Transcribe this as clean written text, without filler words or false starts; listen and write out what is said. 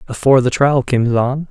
before the trial comes on.